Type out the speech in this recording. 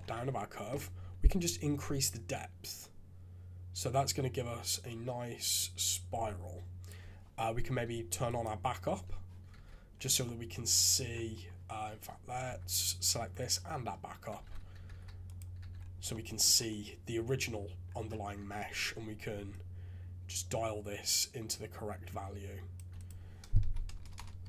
down of our curve, we can just increase the depth. So that's going to give us a nice spiral. We can maybe turn on our backup just so that we can see, in fact, let's select this and our backup. So we can see the original underlying mesh, and we can just dial this into the correct value.